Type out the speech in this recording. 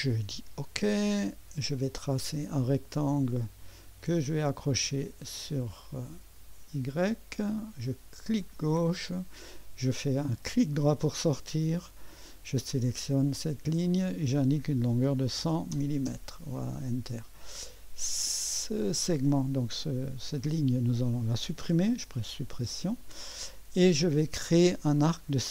Je dis OK. Je vais tracer un rectangle que je vais accrocher sur Y. Je clique gauche. Je fais un clic droit pour sortir. Je sélectionne cette ligne et j'indique une longueur de 100 mm. Voilà, Enter. Ce segment, donc cette ligne, nous allons la supprimer. Je presse suppression. Et je vais créer un arc de